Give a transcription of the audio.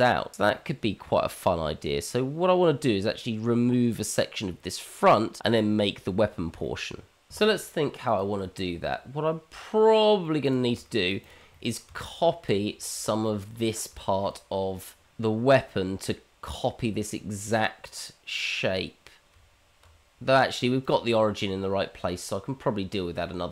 out. That could be quite a fun idea. So what I want to do is actually remove a section of this front and then make the weapon portion. So let's think how I want to do that. What I'm probably going to need to do is copy some of this part of the weapon to copy this exact shape. Though actually we've got the origin in the right place, so I can probably deal with that another